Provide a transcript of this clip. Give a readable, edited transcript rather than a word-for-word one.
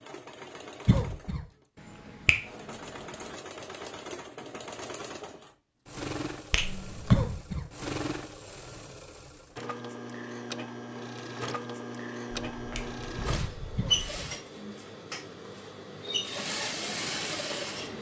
(no speech)